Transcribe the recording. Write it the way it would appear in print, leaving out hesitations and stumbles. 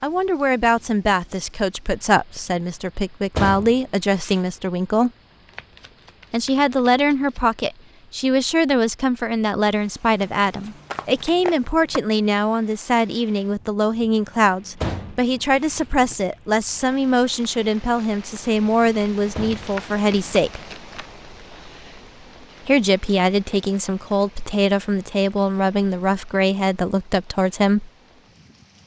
"I wonder whereabouts in Bath this coach puts up," said Mr. Pickwick mildly, addressing Mr. Winkle. And she had the letter in her pocket. She was sure there was comfort in that letter in spite of Adam. It came importantly now on this sad evening with the low-hanging clouds, but he tried to suppress it, lest some emotion should impel him to say more than was needful for Hetty's sake. "Here, Jip," he added, taking some cold potato from the table and rubbing the rough gray head that looked up towards him.